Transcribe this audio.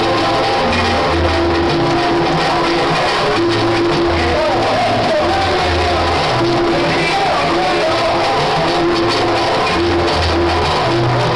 (no speech)